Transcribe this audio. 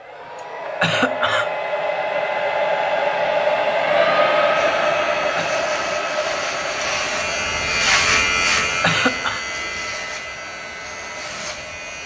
(no speech)